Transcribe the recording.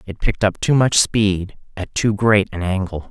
It picked up too much speed at too great an angle.